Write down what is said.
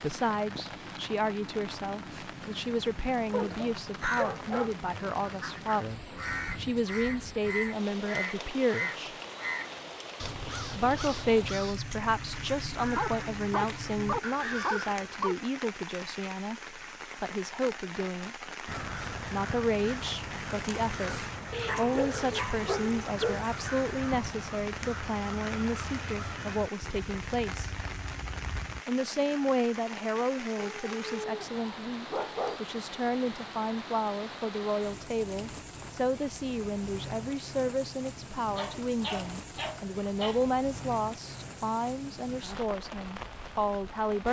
Besides, she argued to herself that she was repairing an abuse of power committed by her august father. She was reinstating a member of the peerage. Barkilphedro was perhaps just on the point of renouncing not his desire to do evil to Josiana, but his hope of doing it. Not the rage, but the effort. Only such persons as were absolutely necessary to the plan were in the secret of what was taking place. In the same way that Harrow Hill produces excellent wheat, which is turned into fine flour for the royal table, so the sea renders every service in its power to England, and when a nobleman is lost, finds and restores him. Called Haliburton